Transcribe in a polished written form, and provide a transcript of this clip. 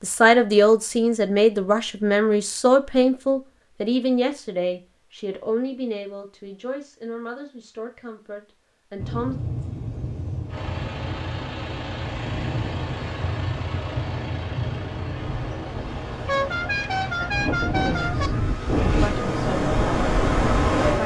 The sight of the old scenes had made the rush of memories so painful that even yesterday she had only been able to rejoice in her mother's restored comfort and Tom's...